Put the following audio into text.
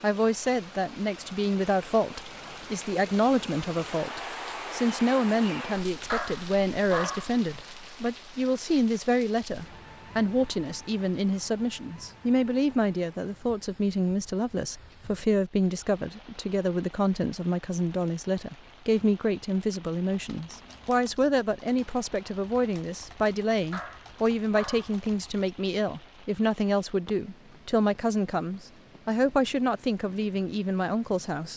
I've always said that next to being without fault is the acknowledgement of a fault, since no amendment can be expected where an error is defended. But you will see in this very letter an haughtiness even in his submissions. You may believe, my dear, that the thoughts of meeting Mr. Lovelace, for fear of being discovered, together with the contents of my cousin Dolly's letter, gave me great and visible emotions. Wise, were there but any prospect of avoiding this, by delaying, or even by taking things to make me ill, if nothing else would do, till my cousin comes, I hope I should not think of leaving even my uncle's house,